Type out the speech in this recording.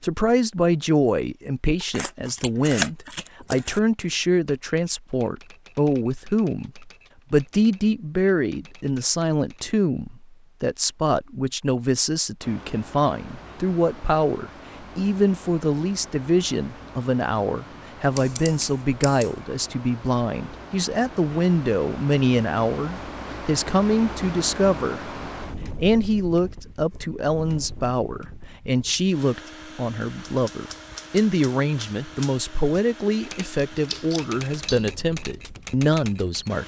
Surprised by joy, impatient as the wind, I turned to share the transport, oh, with whom But thee deep buried in the silent tomb, That spot which no vicissitude can find? Through what power, even for the least division of an hour, Have I been so beguiled as to be blind? He's at the window many an hour, His coming to discover, And he looked up to Ellen's bower, And she looked on her lover. In the arrangement, the most poetically effective order has been attempted. None, those marks